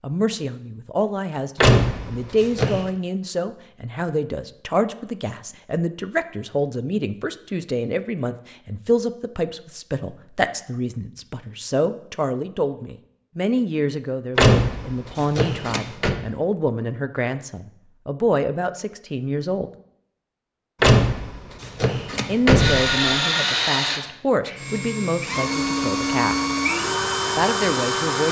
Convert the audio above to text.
A mercy on me, with all I has to do, and the days drawing in so, and how they does charge for the gas, and the directors holds a meeting first Tuesday in every month, and fills up the pipes with spittle. That's the reason it sputters so, Charlie told me. Many years ago there lived in the Pawnee tribe an old woman and her grandson, a boy about 16 years old. In this way, the man who had the fastest horse would be the most likely to kill the calf. Out of their way to avoid